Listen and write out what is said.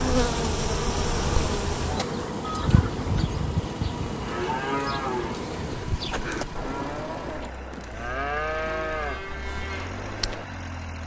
(no speech)